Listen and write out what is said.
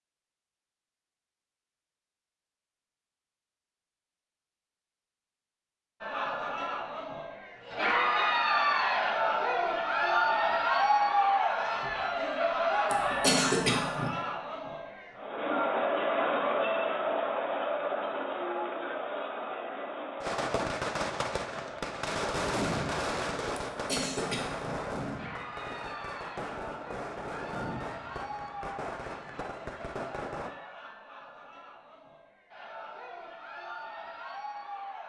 (no speech)